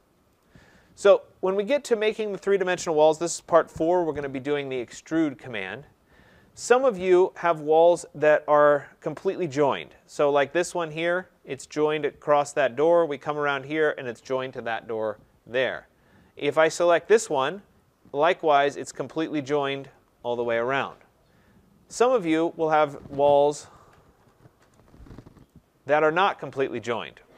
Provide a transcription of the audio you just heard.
So when we get to making the three-dimensional walls, this is part 4, we're going to be doing the extrude command. Some of you have walls that are completely joined. So like this one here, it's joined across that door. We come around here and it's joined to that door there. If I select this one, likewise, it's completely joined all the way around. Some of you will have walls that are not completely joined.